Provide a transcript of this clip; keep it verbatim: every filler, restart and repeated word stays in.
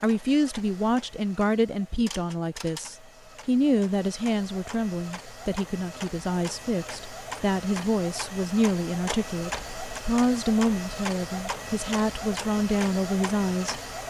I refused to be watched and guarded and peeped on like this. He knew that his hands were trembling, that he could not keep his eyes fixed, that his voice was nearly inarticulate. Paused a moment, however. His hat was drawn down over his eyes.